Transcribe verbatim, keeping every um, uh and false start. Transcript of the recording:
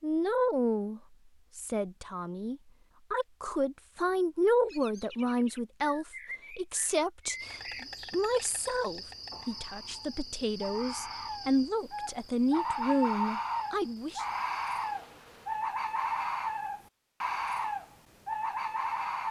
"No," said Tommy. "I could find no word that rhymes with elf except myself." He touched the potatoes and looked at the neat room. "I wish..."